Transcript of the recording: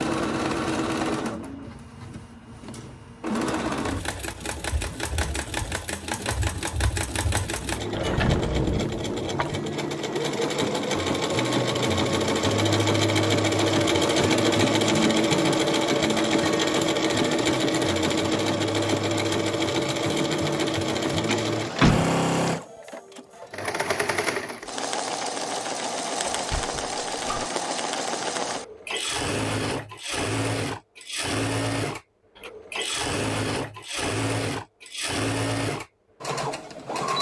(no speech)